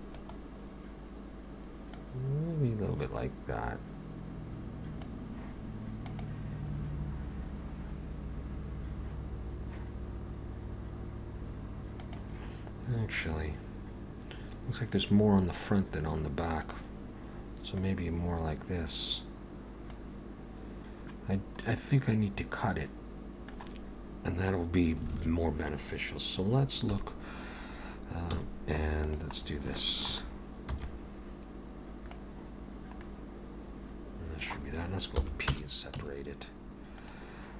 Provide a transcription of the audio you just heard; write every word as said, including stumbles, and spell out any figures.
Maybe a little bit like that. Actually, looks like there's more on the front than on the back. So maybe more like this. I, I think I need to cut it, and that'll be more beneficial. So let's look, uh, and let's do this. And that should be that. Let's go P and separate it.